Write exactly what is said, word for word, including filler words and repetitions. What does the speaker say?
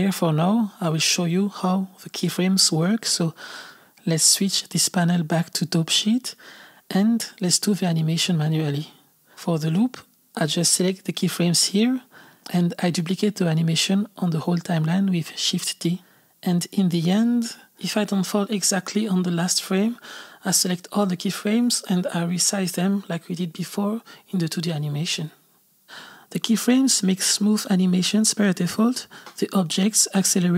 Here for now, I will show you how the keyframes work. So let's switch this panel back to Dope Sheet and let's do the animation manually. For the loop, I just select the keyframes here and I duplicate the animation on the whole timeline with Shift T. And in the end, if I don't fall exactly on the last frame, I select all the keyframes and I resize them like we did before in the two D animation. The keyframes make smooth animations per default. The objects accelerate